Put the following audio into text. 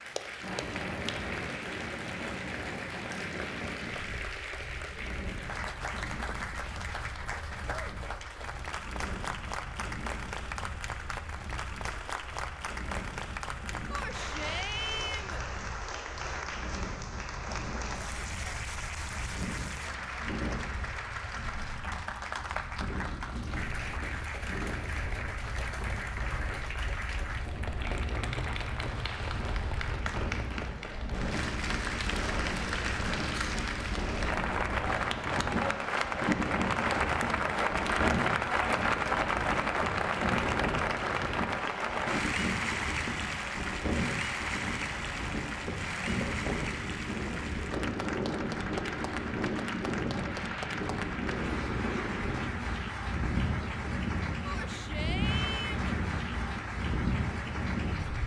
(no speech)